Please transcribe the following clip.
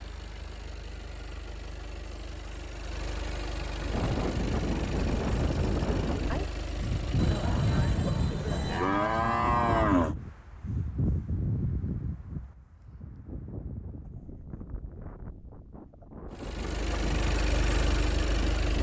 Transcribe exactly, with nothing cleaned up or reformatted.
(no speech)